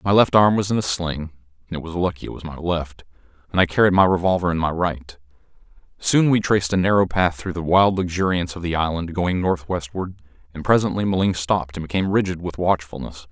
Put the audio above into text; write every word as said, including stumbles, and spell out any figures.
My left arm was in a sling, and it was lucky it was my left, and I carried my revolver in my right. Soon we traced a narrow path through the wild luxuriance of the island going northwestward, and presently Maling stopped and became rigid with watchfulness.